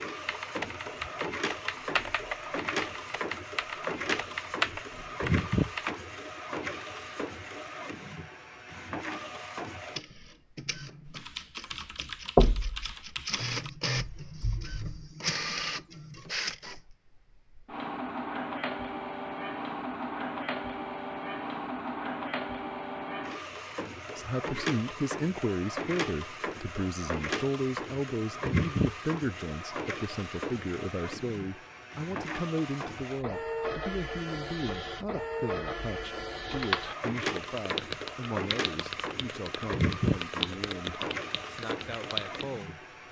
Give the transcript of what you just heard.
Have pursued his inquiries further, to bruises on the shoulders, elbows, and even the finger joints of the central figure of our story. I want to come out into the world, to be a human being, not a thing touched, to which, initial fact, among others, we shall come again in the end. He's knocked out by a cold.